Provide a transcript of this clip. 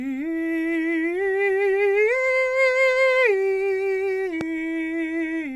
(no speech)